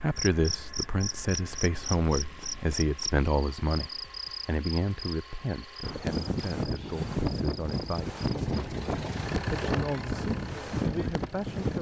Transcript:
After this, the prince set his face homewards, as he had spent all his money, and he began to repent of having spent his gold pieces on advice and schemes. But in all deceit, we have fashioned